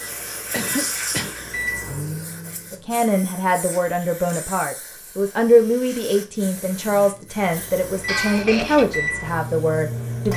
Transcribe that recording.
Cannon had the word under Bonaparte. It was under Louis XVIII and Charles X that it was the turn of intelligence to have the word.